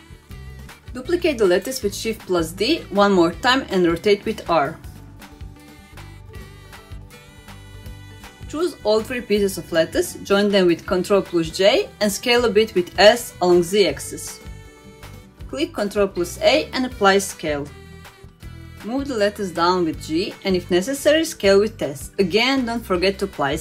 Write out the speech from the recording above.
Duplicate the lattice with Shift+D one more time and rotate with R. Choose all 3 pieces of lattice, join them with Ctrl+J and scale a bit with S along Z-axis. Click Ctrl+A and apply scale. Move the lattice down with G and if necessary scale with S. Again, don't forget to apply